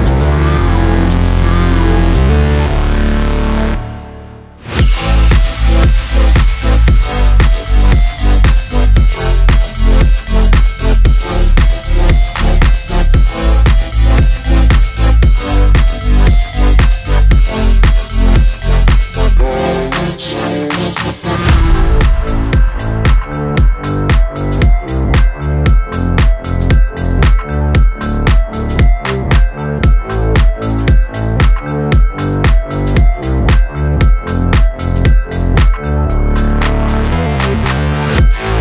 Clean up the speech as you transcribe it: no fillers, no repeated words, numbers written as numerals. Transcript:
(no speech)